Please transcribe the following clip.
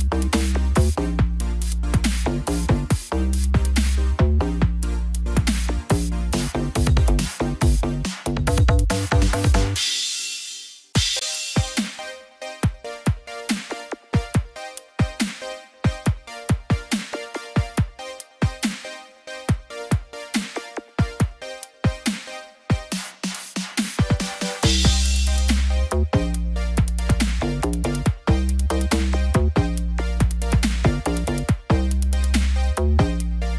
(no speech)